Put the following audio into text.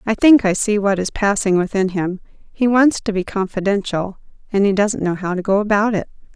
I think I see what is passing within him. He wants to be confidential, and he doesn't know how to go about it.